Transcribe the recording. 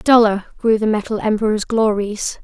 grew the Metal Emperor's glories.